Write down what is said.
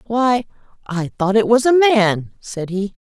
"Why, I thought it was a man," said he.